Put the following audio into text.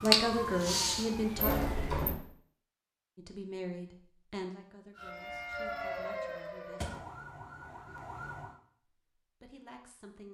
Like other girls, she had been taught to be married, and like other girls, she had thought much about her visit. But he lacked something